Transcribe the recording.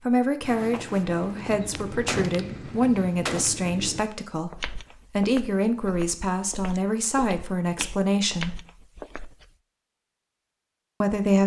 From every carriage window, heads were protruded, wondering at this strange spectacle, and eager inquiries passed on every side for an explanation. Whether they have